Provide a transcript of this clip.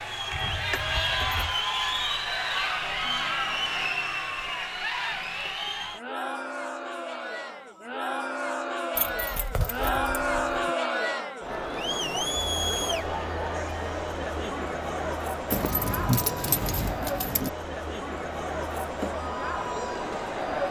(no speech)